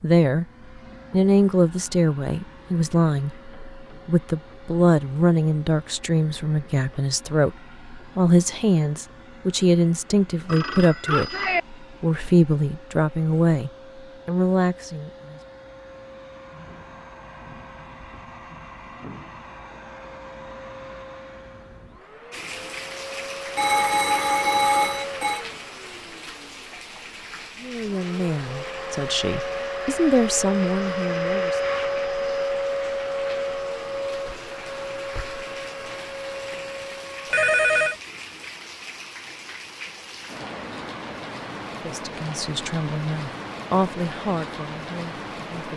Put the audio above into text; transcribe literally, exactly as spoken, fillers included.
There, in an angle of the stairway, he was lying, with the blood running in dark streams from a gap in his throat, while his hands, which he had instinctively put up to it, were feebly dropping away and relaxing. "Dear young man," said she, "isn't there someone who knows?" Fist against his trembling mouth, awfully hard for her hand.